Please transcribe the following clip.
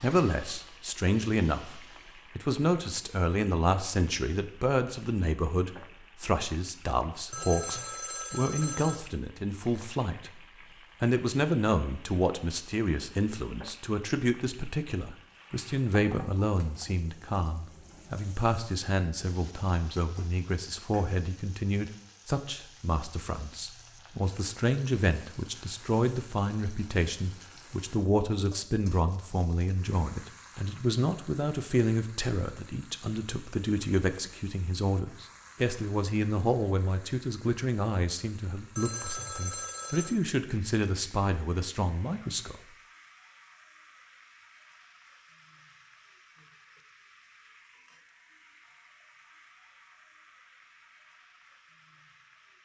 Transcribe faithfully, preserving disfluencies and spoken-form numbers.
Nevertheless, strangely enough, it was noticed early in the last century that birds of the neighborhood, thrushes, doves, hawks, were engulfed in it in full flight, and it was never known to what mysterious influence to attribute this particular. Christian Weber alone seemed calm. Having passed his hand several times over the negress's forehead, he continued, "Such, Master Franz, was the strange event which destroyed the fine reputation which the waters of Spinbronn formerly enjoyed, and it was not without a feeling of terror that each undertook the duty of executing his orders. Scarcely was he in the hall when my tutor's glittering eyes seemed to have looked for something. But if you should consider the spider with a strong microscope,